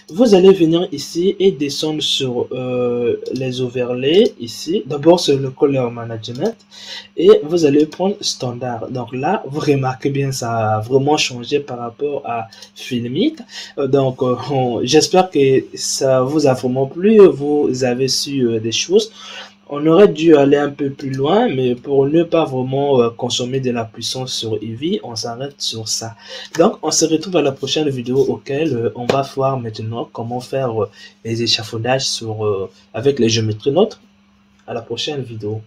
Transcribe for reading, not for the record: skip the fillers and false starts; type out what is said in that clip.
Vous allez venir ici et descendre sur les overlays ici. D'abord sur le color management et vous allez prendre standard. Donc là, vous remarquez bien, ça a vraiment changé par rapport à Filmic. Donc j'espère que ça vous a vraiment plu. Vous avez su des choses. On aurait dû aller un peu plus loin, mais pour ne pas vraiment consommer de la puissance sur Eevee, on s'arrête sur ça. Donc, on se retrouve à la prochaine vidéo auquel on va voir maintenant comment faire les échafaudages avec les géométries neutres. À la prochaine vidéo.